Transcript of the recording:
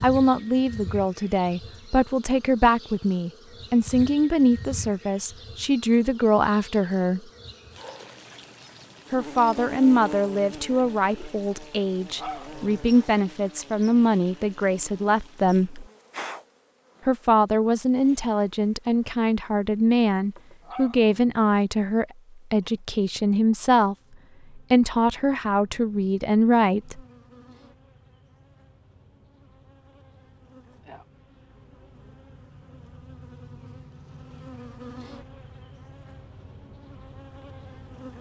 I will not leave the girl to day, but will take her back with me," and sinking beneath the surface, she drew the girl after her. Her father and mother lived to a ripe old age, reaping benefits from the money that Grace had left them. Her father was an intelligent and kind-hearted man, who gave an eye to her education himself, and taught her how to read and write.